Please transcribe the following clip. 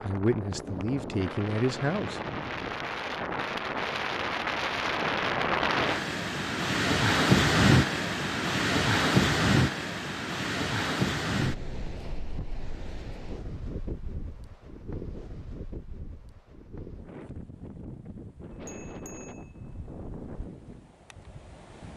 I witnessed the leave-taking at his house.